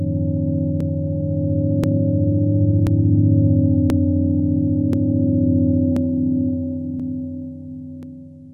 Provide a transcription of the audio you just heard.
(no speech)